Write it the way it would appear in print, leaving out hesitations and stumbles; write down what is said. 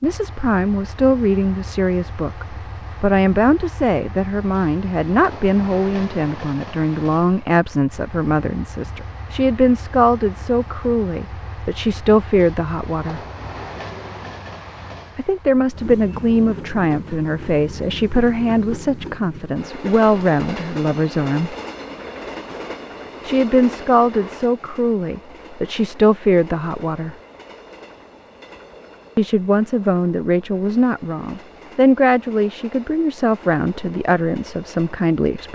Mrs. Prime was still reading the serious book, but I am bound to say that her mind had not been wholly intent upon it during the long absence of her mother and sister. She had been scalded so cruelly that she still feared the hot water. I think there must have been a gleam of triumph in her face as she put her hand with such confidence well round her lover's arm. She had been scalded so cruelly that she still feared the hot water. She should once have owned that Rachel was not wrong. Then gradually she could bring herself round to the utterance of some kindly expression.